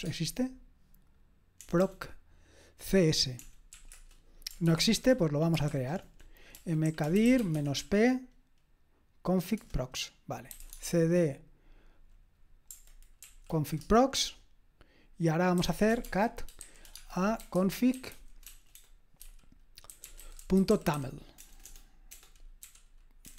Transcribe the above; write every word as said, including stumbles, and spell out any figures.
¿Existe? Proc C S. No existe, pues lo vamos a crear. mkdir -p config prox. Vale. cd config prox. Y ahora vamos a hacer cat a config.taml.